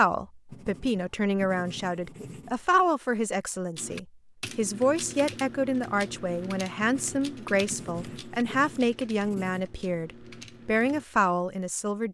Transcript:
fowl, Peppino, turning around, shouted, "A fowl for His Excellency." His voice yet echoed in the archway when a handsome, graceful, and half-naked young man appeared, bearing a fowl in a silver